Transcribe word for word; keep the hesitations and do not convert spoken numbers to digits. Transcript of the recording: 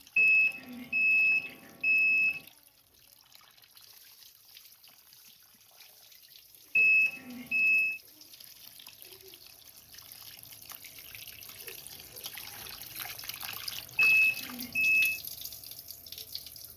(no speech)